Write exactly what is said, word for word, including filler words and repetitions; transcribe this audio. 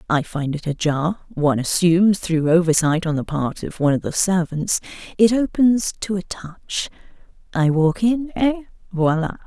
I find it ajar. One assumes, through oversight on the part of one of the servants, it opens to a touch. I walk in, eh, voila.